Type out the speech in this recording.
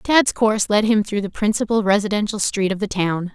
Tad's course led him through the principal residential street of the town.